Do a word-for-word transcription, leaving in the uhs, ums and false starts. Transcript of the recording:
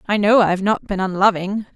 I know I've not been unloving.